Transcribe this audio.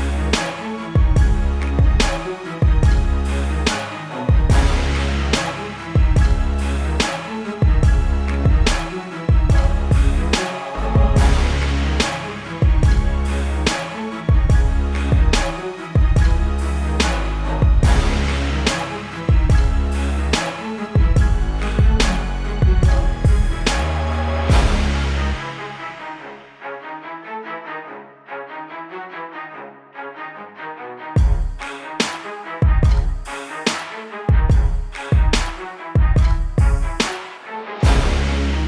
(no speech)